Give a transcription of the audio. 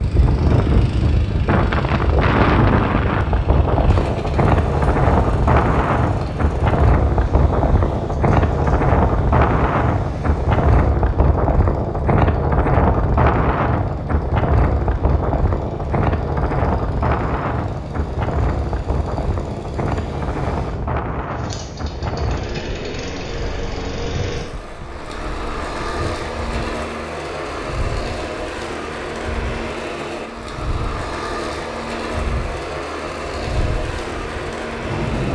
(no speech)